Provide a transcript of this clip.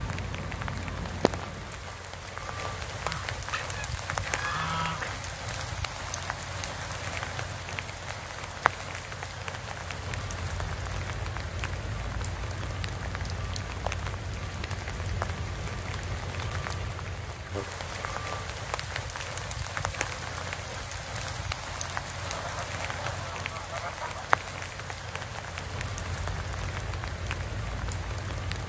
(no speech)